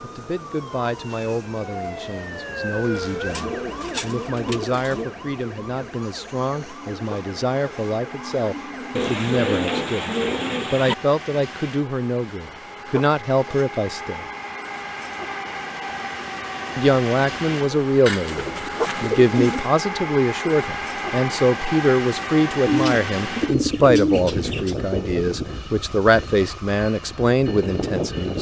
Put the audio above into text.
But to bid goodbye to my old mother in chains was no easy job, and if my desire for freedom had not been as strong as my desire for life itself, it could never have stood her. But I felt that I could do her no good, could not help her if I stayed. Young Lackman was a real neighbor. McGivney positively assured him, and so Peter was free to admire him in spite of all his freak ideas, which the rat-faced man explained with intensity.